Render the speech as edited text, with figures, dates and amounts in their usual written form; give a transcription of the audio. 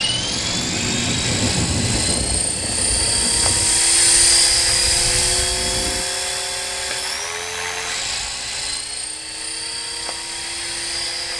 (no speech)